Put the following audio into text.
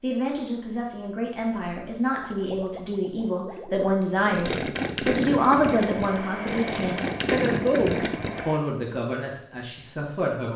The advantage of possessing a great empire is not to be able to do the evil that one desires, but to do all the good that one possibly can. "Let us go," followed the governess as she suffered her